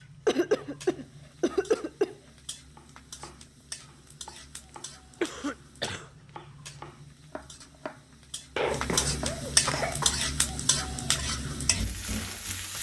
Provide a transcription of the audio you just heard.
(no speech)